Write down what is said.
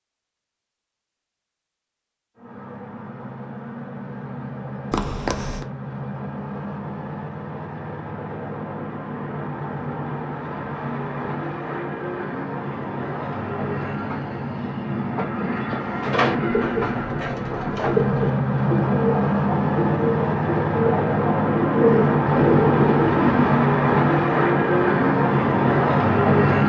(no speech)